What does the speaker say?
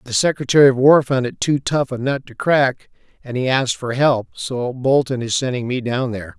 The Secretary of War found it too tough a nut to crack, and he asked for help, so Bolton is sending me down there.